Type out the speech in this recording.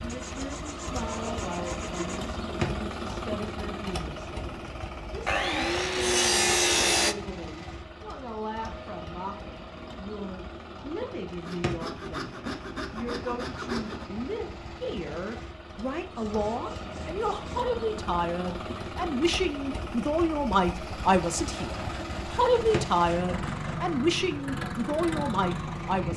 Right along, and you're horribly tired, and wishing with all your might I wasn't here. Horribly tired, and wishing with all your might I was